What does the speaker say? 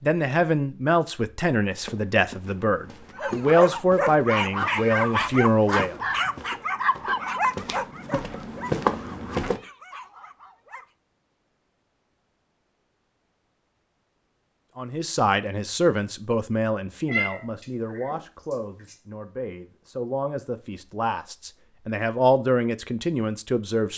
Then the heaven melts with tenderness for the death of the bird, who wails for it by raining, wailing a funeral wail. On his side, and his servants, both male and female, must neither wash clothes nor bathe, so long as the feast lasts, and they have all during its continuance to observe